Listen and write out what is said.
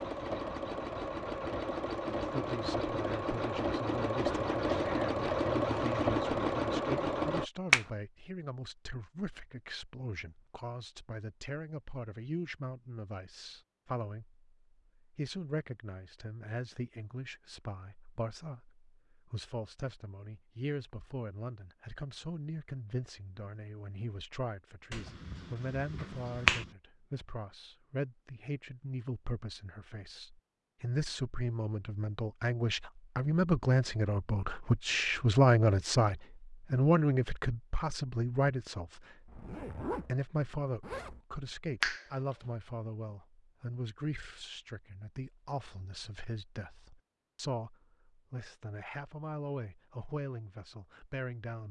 Startled by hearing a most terrific explosion caused by the tearing apart of a huge mountain of ice. Following, he soon recognized him as the English spy Barsad, whose false testimony years before in London had come so near convincing Darnay when he was tried for treason. When Madame Defarge entered, Miss Pross read the hatred and evil purpose in her face. In this supreme moment of mental anguish, I remember glancing at our boat, which was lying on its side, and wondering if it could possibly right itself, and if my father could escape. I loved my father well, and was grief-stricken at the awfulness of his death. Saw, less than a half a mile away, a whaling vessel bearing down